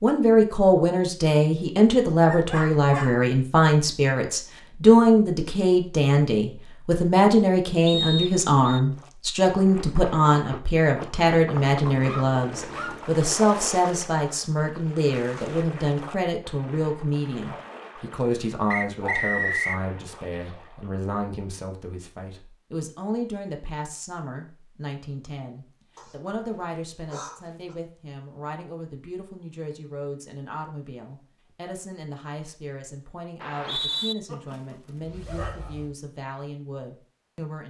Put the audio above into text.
One very cold winter's day, he entered the laboratory library in fine spirits, doing the decayed dandy, with imaginary cane under his arm, struggling to put on a pair of tattered imaginary gloves, with a self-satisfied smirk and leer that would have done credit to a real comedian. He closed his eyes with a terrible sigh of despair and resigned himself to his fate. It was only during the past summer, 1910, that one of the writers spent a Sunday with him riding over the beautiful New Jersey roads in an automobile, Edison in the highest spirits and pointing out with the keenest enjoyment the many beautiful views of valley and wood, humor